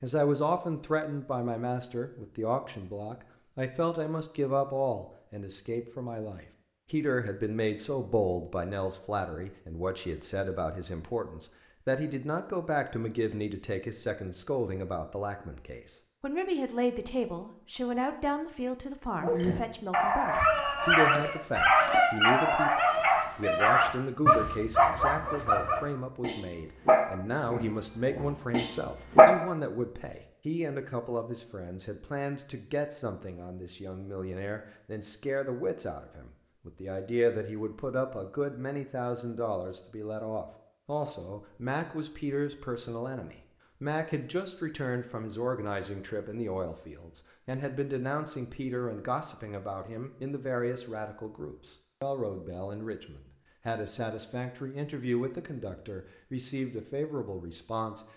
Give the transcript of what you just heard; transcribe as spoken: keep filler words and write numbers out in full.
As I was often threatened by my master with the auction block, I felt I must give up all and escape for my life. Peter had been made so bold by Nell's flattery and what she had said about his importance that he did not go back to McGivney to take his second scolding about the Lackman case. When Ribby had laid the table, she went out down the field to the farm to fetch milk and butter. Peter had the facts. He knew the people. He had watched in the Goober case exactly how a frame-up was made, and now he must make one for himself, and one that would pay. He and a couple of his friends had planned to get something on this young millionaire, then scare the wits out of him, with the idea that he would put up a good many thousand dollars to be let off. Also, Mac was Peter's personal enemy. Mac had just returned from his organizing trip in the oil fields, and had been denouncing Peter and gossiping about him in the various radical groups. Railroad Bell in Richmond had a satisfactory interview with the conductor, received a favorable response,